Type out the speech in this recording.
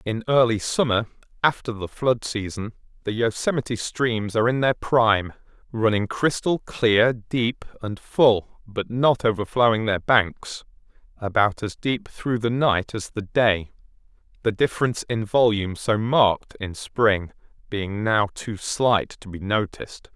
In early summer, after the flood season, the Yosemite streams are in their prime, running crystal clear, deep and full, but not overflowing their banks, about as deep through the night as the day. The difference in volume so marked in spring being now too slight to be noticed.